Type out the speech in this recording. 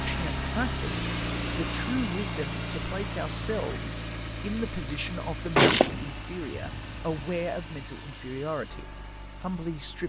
and classic, the true wisdom is to place ourselves in the position of the mentally inferior, aware of mental inferiority, humbly strip